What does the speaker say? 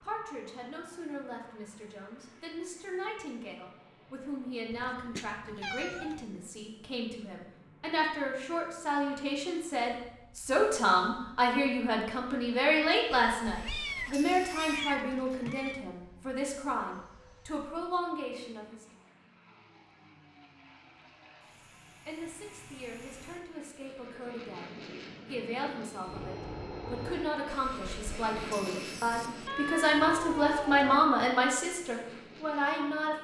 Partridge had no sooner left Mr. Jones than Mr. Nightingale, with whom he had now contracted a great intimacy, came to him, and after a short salutation said, "So, Tom, I hear you had company very late last night." The Maritime Tribunal condemned him, for this crime, to a prolongation of his In the 6th year, his turn to escape occurred again. He availed himself of it, but could not accomplish his flight fully. Because I must have left my mamma and my sister when I am not